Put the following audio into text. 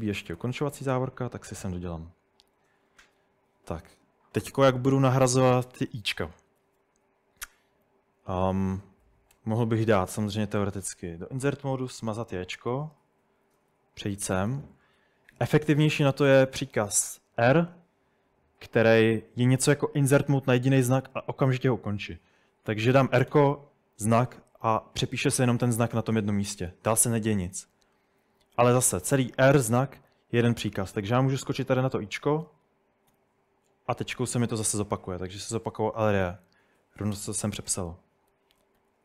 ještě ukončovací závorka, tak si sem dodělám. Tak, teďko jak budu nahrazovat ty ička. Mohl bych dát samozřejmě teoreticky do insert modu, smazat ječko, přejít sem. Efektivnější na to je příkaz R, který je něco jako insert mode na jediný znak a okamžitě ho končí. Takže dám R, znak a přepíše se jenom ten znak na tom jednom místě. Dál se neděje nic. Ale zase celý R znak je jeden příkaz, takže já můžu skočit tady na to ičko a teďkou se mi to zase zopakuje, takže se zopakovalo LRE. Rovno se sem přepsalo.